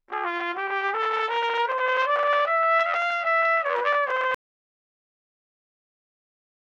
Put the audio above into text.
(no speech)